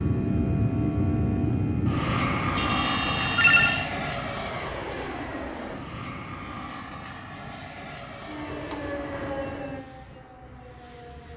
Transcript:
(no speech)